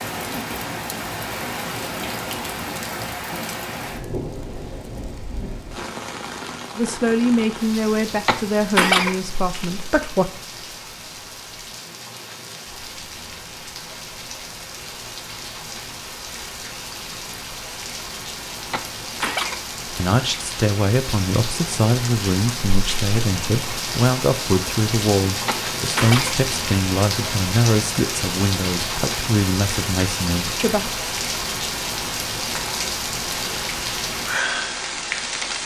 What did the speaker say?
They're slowly making their way back to their home on the escarpment. But what? An arched stairway upon the opposite side of the room from which they had entered wound upward through the wall, the stone steps being lighted by narrow slits of windows cut through the massive masonry. Goodbye.